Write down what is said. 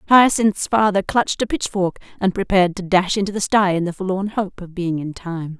Hyacinth's father clutched a pitchfork and prepared to dash into the sty in the forlorn hope of being in time.